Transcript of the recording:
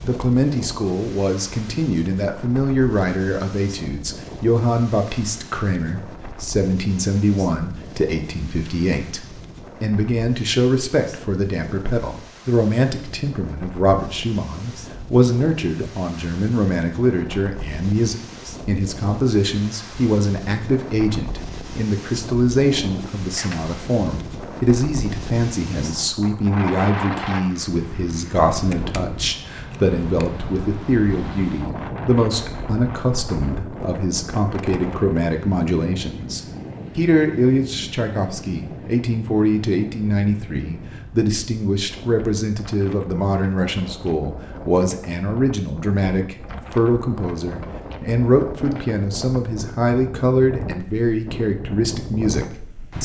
The Clementi School was continued in that familiar writer of etudes, Johann Baptist Cramer, 1771 to 1858, and began to show respect for the damper pedal. The romantic temperament of Robert Schumann was nurtured on German Romantic literature and music. In his compositions, he was an active agent in the crystallization of the sonata form. It is easy to fancy him sweeping the ivory keys with his gossamer touch, but enveloped with ethereal beauty, the most unaccustomed of his complicated chromatic modulations. Peter Ilyich Tchaikovsky, 1840 to 1893, the distinguished representative of the modern Russian school, was an original, dramatic, fertile composer, and wrote for the piano some of his highly colored and very characteristic music.